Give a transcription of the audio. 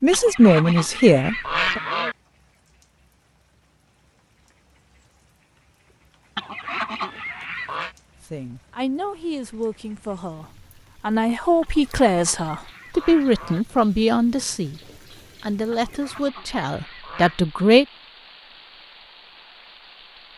Mrs. Norman is here. I know he is working for her, and I hope he clears her. To be written from beyond the sea, and the letters would tell that the great